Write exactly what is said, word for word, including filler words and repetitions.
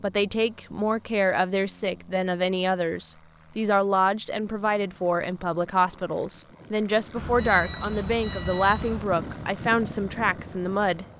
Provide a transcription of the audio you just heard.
but they take more care of their sick than of any others. These are lodged and provided for in public hospitals. Then just before dark, on the bank of the Laughing Brook, I found some tracks in the mud.